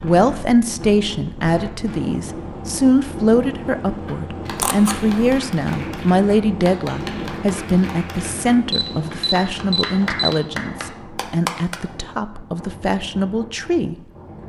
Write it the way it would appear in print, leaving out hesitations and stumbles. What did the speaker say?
Wealth and station added to these soon floated her upward, and for years now, my Lady Degla has been at the center of the fashionable intelligence and at the top of the fashionable tree.